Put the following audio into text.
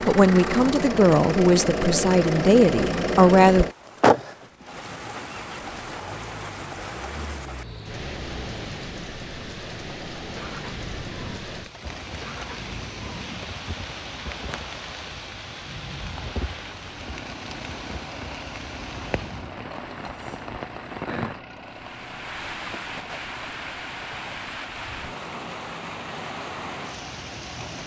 But when we come to the girl who is the presiding deity, or rather